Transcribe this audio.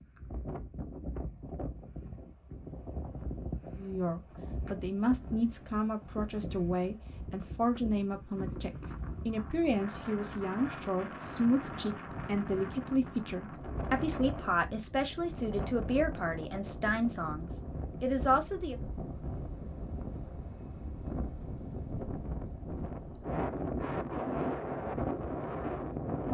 New York, but they must needs come up Rochester way and forge a name upon a check. In appearance he was young, short, smooth-cheeked, and delicately featured. Happy Sweet Pot is specially suited to a beer party and Stein songs. It is also the